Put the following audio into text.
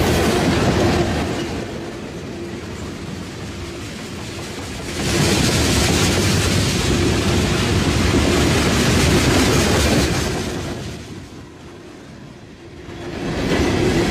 (no speech)